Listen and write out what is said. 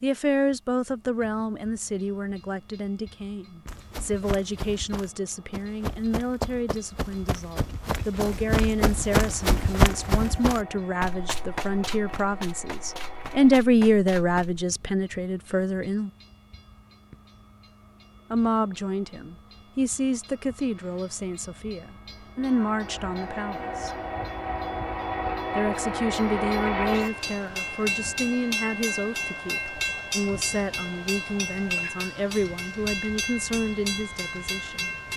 The affairs both of the realm and the city were neglected and decaying. Civil education was disappearing, and military discipline dissolving. The Bulgarian and Saracen commenced once more to ravage the frontier provinces, and every year their ravages penetrated further inland. A mob joined him. He seized the Cathedral of St. Sophia, and then marched on the palace. Their execution became a reign of terror, for Justinian had his oath to keep, and was set on wreaking vengeance on everyone who had been concerned in his deposition.